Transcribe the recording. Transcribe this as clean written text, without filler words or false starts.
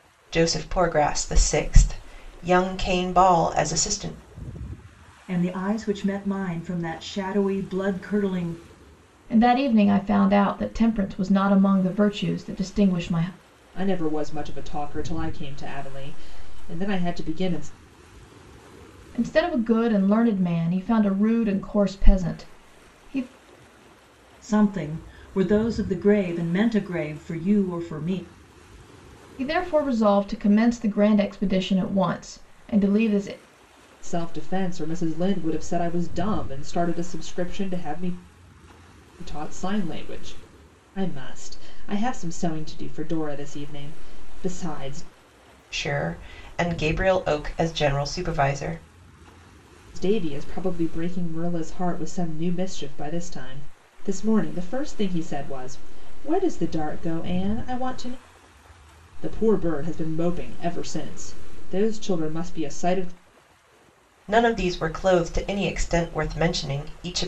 Joseph Poorgrass VI, young Cain Ball as assistant. And the eyes which met mine from that shadowy, blood-curdling... And that evening I found out that temperance was not among the virtues that distinguished my... I never was much of a talker till I came to Avonlea, and then I had to begin and... Instead of a good and learned man, he found a rude and coarse peasant. Something were those of the grave and meant a grave for you or for me. He therefore resolved to commence the grand expedition at once, and to leave his... self-defense, or Mrs. Lynde would have said I was dumb and started a subscription to have me taught sign language. I must. I have some sewing to do for Dora this evening. Besides... Sure, and Gabriel Oak as general supervisor. Davy is probably breaking Marilla's heart with some new mischief by this time. This morning the first thing he said was, "Where does the dart go, Anne? I want to know." The poor bird has been moping ever since. Those children must be a sight of... None of these were clothed to any extent worth mentioning, each